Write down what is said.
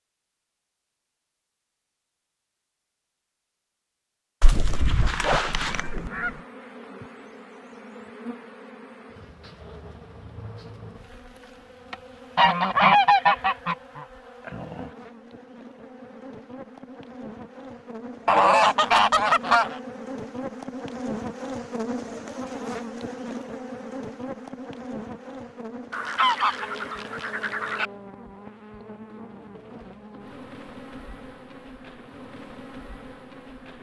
(no speech)